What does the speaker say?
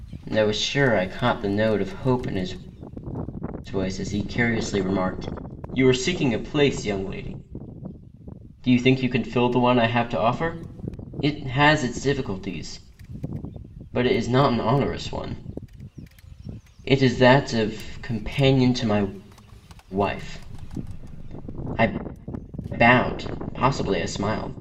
and I was sure I caught the note of hope in his voice as he curiously remarked, "You are seeking a place, young lady. Do you think you can fill the one I have to offer? It has its difficulties, but it is not an onerous one. It is that of companion to my wife." I bowed. Possibly I smiled.